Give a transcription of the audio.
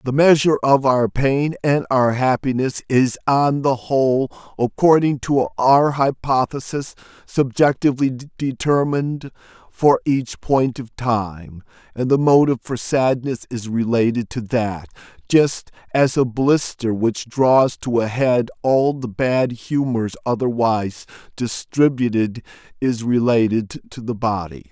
The measure of our pain and our happiness is, on the whole, according to our hypothesis, subjectively determined for each point of time, and the motive for sadness is related to that, just as a blister which draws to a head all the bad humors otherwise distributed is related to the body.